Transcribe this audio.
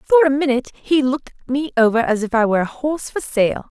For a minute, he looked me over as if I were a horse for sale.